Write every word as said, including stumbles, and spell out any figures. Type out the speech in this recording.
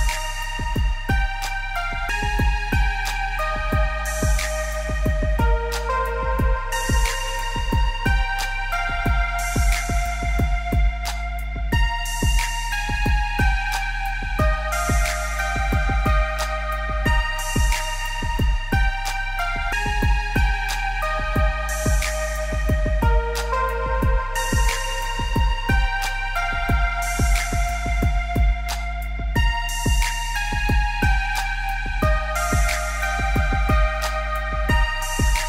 (no speech)